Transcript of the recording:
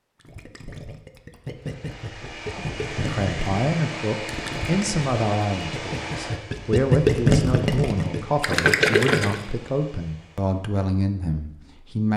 Crack iron, book, and some other iron tools, wherewith there is no horn or coffer which he would not pick open. God dwelling in him, he made